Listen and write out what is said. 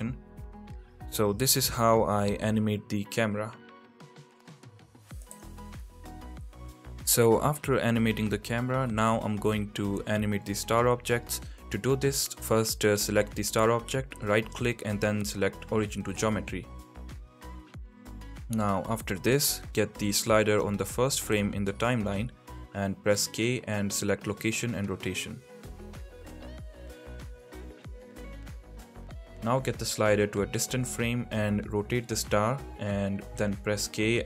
So this is how I animate the camera. So after animating the camera, now I'm going to animate the star objects. To do this, first select the star object, right click and then select origin to geometry. Now after this, get the slider on the first frame in the timeline and press K and select location and rotation. Now get the slider to a distant frame and rotate the star and then press K